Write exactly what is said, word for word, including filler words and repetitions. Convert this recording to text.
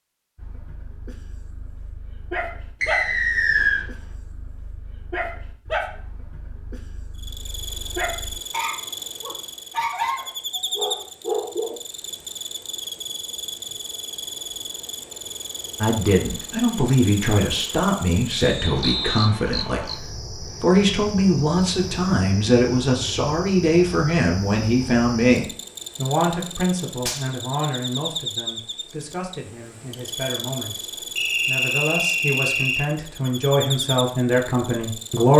I didn't. I don't believe he'd try to stop me, said Toby confidently. For he's told me lots of times that it was a sorry day for him when he found me. The want of principle and of honor in most of them disgusted him in his better moments. Nevertheless, he was content to enjoy himself in their company, glory